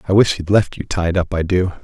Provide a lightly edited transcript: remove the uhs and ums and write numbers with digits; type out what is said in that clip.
I wish he'd left you tied up, I do.